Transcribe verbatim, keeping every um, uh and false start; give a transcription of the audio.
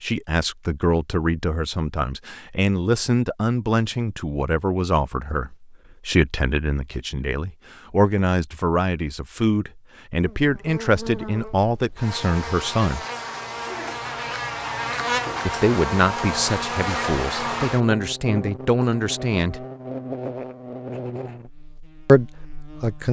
she asked the girl to read to her sometimes, and listened unblenching to whatever was offered her. She attended in the kitchen daily, organized varieties of food, and appeared interested in all that concerned her son. If they would not be such heavy fools. They don't understand. They don't understand. A con-